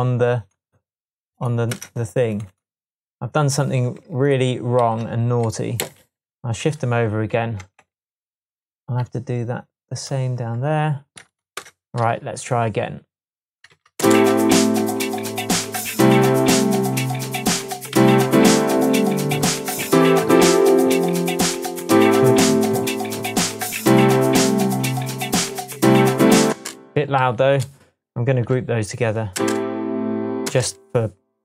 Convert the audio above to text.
on the thing. I've done something really wrong and naughty. I'll shift them over again. I'll have to do that the same down there. Right, let's try again. Bit loud though. I'm going to group those together just for